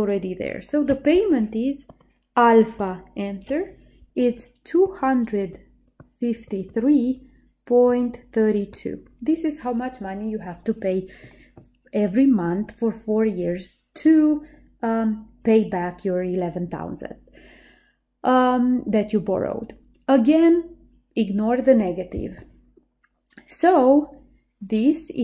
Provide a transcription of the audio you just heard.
already there. So the payment is alpha, enter, it's 253.32. This is how much money you have to pay every month for 4 years to pay back your 11,000 that you borrowed. Again, ignore the negative. So this